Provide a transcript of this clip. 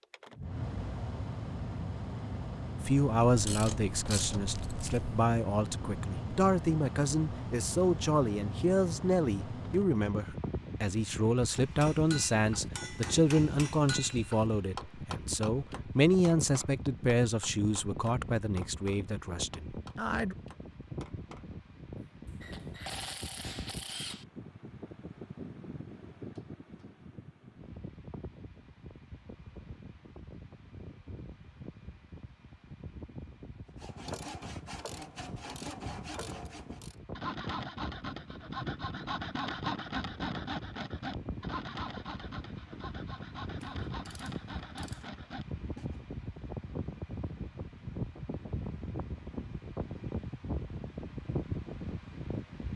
Few hours allowed the excursionist slip by all too quickly. Dorothy, my cousin, is so jolly, and here's Nellie. You remember her. As each roller slipped out on the sands, the children unconsciously followed it, and so many unsuspected pairs of shoes were caught by the next wave that rushed in.